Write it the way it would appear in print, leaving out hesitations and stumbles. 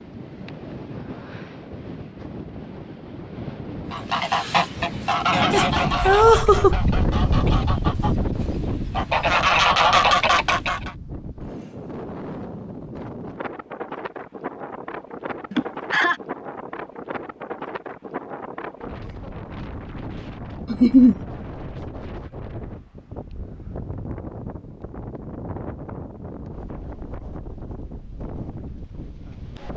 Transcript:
Oh.